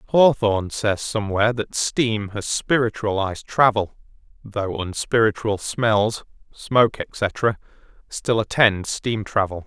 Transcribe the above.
Hawthorne says somewhere that steam has spiritualized travel, though unspiritual smells, smoke, etc., still attend steam travel.